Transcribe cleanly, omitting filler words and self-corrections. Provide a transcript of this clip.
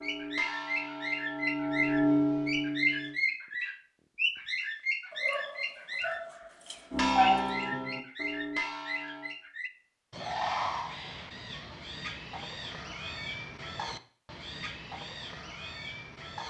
(no speech)